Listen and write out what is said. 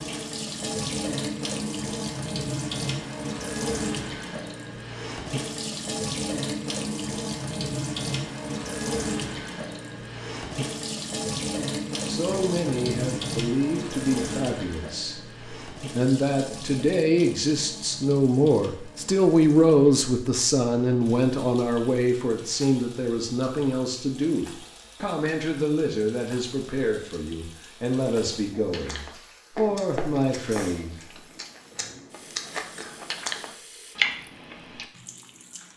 So many have believed to be fabulous, and that today exists no more. Still we rose with the sun and went on our way, for it seemed that there was nothing else to do. Come, enter the litter that is prepared for you, and let us be going. Or, my friend,